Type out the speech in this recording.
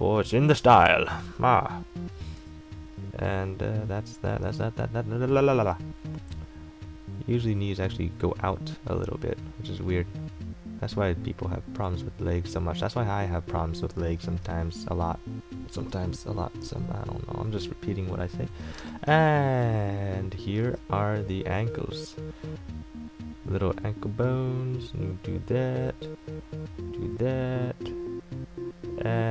Oh, it's in the style. And that's that. La la la. Usually knees actually go out a little bit, which is weird. That's why people have problems with legs so much. That's why I have problems with legs sometimes a lot. Sometimes a lot. I don't know. I'm just repeating what I say. And here are the ankles. Little ankle bones. You do that. Do that. And